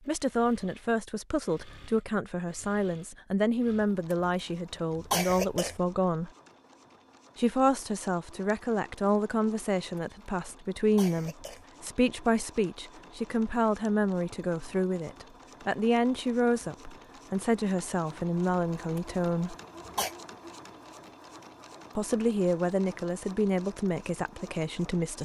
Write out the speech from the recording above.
Mr. Thornton at first was puzzled to account for her silence, and then he remembered the lie she had told and all that was foregone. She forced herself to recollect all the conversation that had passed between them. Speech by speech, she compelled her memory to go through with it. At the end she rose up and said to herself in a melancholy tone, possibly here whether Nicholas had been able to make his application to Mr.